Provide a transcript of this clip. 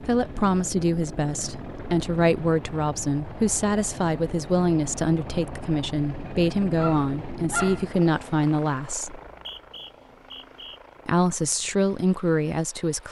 Philip promised to do his best, and to write word to Robson, who, satisfied with his willingness to undertake the commission, bade him go on and see if he could not find the lass. Alice's shrill inquiry as to his